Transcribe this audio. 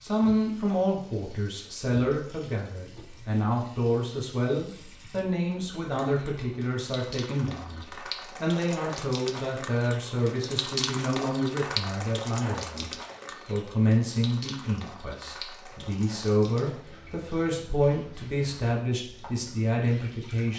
Summoned from all quarters, cellar have gathered, and outdoors as well, their names with other particulars are taken down, and they are told that their services will be no longer required at Llangorren, for commencing the inquest. These over, the first point to be established is the identification